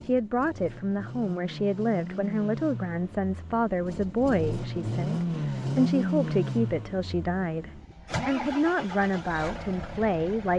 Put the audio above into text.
She had brought it from the home where she had lived when her little grandson's father was a boy, she said, and she hoped to keep it till she died, and could not run about and play like